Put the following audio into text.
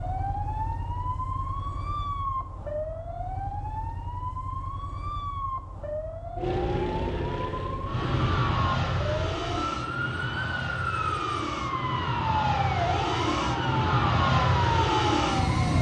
(no speech)